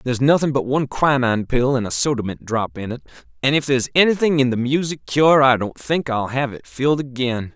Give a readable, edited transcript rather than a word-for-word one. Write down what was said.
There's nothing but one quinine pill and a soda mint drop in it, and if there's anything in the music cure, I don't think I'll have it filled again.